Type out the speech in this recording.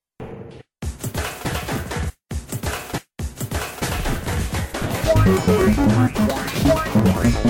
(no speech)